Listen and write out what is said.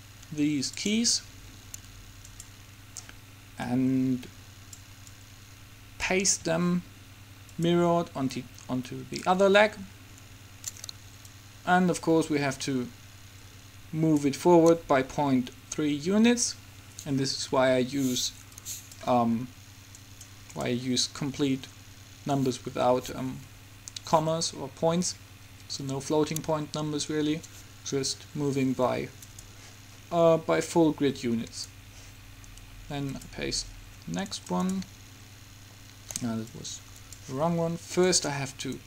these keys and paste them mirrored onto the other leg. And of course we have to move it forward by 0.3 units, and this is why I use complete numbers without commas or points, so no floating point numbers really, just moving by full grid units. Then I paste the next one. Now that was the wrong one. First I have to